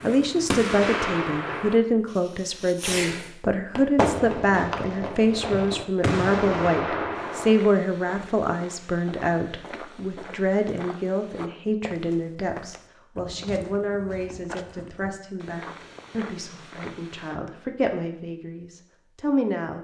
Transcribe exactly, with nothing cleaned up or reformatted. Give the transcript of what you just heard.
Alicia stood by the table, hooded and cloaked as for a dream, but her hood had slipped back and her face rose from it marble white, save where her wrathful eyes burned out, with dread and guilt and hatred in their depths, while she had one arm raised as if to thrust him back. Don't be so frightened, child. Forget my vagaries. Tell me now,